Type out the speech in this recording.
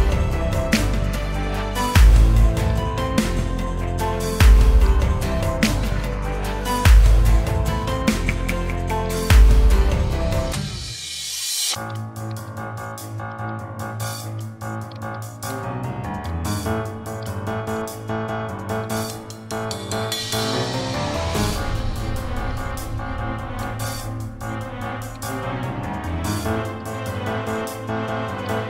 (no speech)